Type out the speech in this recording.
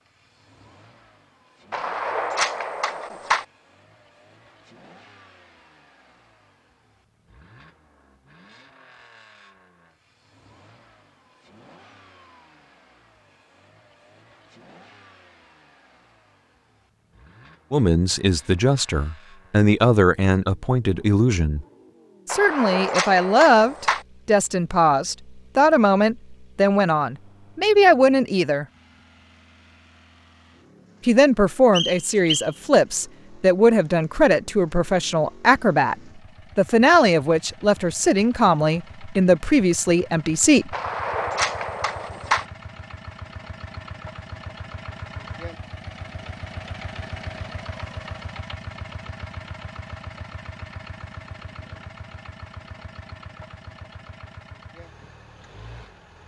Woman's is the jester, and the other an appointed illusion. Certainly, if I loved... Destin paused, thought a moment, then went on. Maybe I wouldn't either. He then performed a series of flips that would have done credit to a professional acrobat, the finale of which left her sitting calmly in the previously empty seat.